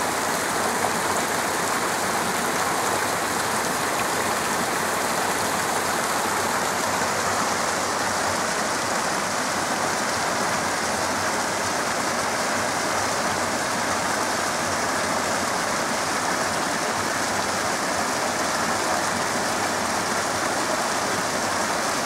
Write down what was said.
(no speech)